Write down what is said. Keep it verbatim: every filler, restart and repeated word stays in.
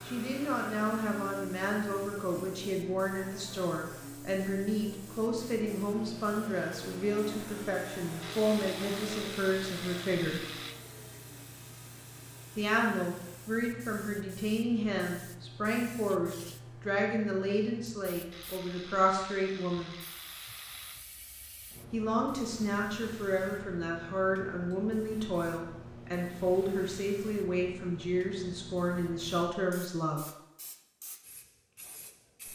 She did not now have on the man's overcoat which he had worn in the store, and her neat, close-fitting homespun dress revealed to perfection the full, magnificent curves of her figure. The animal, hurried from her detaining hand, sprang forward, dragging the laden sleigh over the prostrate woman. He longed to snatch her forever from that hard, unwomanly toil, and fold her safely away from jeers and scorn in the shelter of his love.